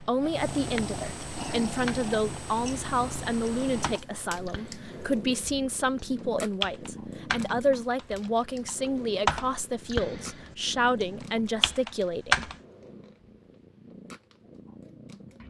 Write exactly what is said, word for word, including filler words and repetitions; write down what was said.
Only at the end of it, in front of the almshouse and the lunatic asylum, could be seen some people in white, and others like them walking singly across the fields, shouting and gesticulating.